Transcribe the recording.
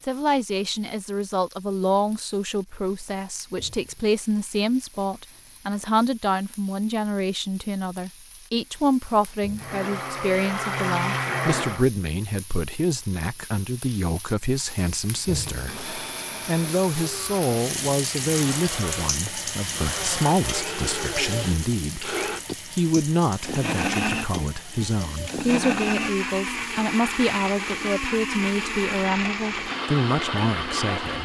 Civilization is the result of a long social process which takes place in the same spot and is handed down from one generation to another, each one profiting by the experience of the land. Mr. Bridmain had put his neck under the yoke of his handsome sister, and though his soul was a very little one, of the smallest description indeed, he would not have ventured to call it his own. These are great evils, and it must be added that they appear to me to be irremediable. Feeling much more excited,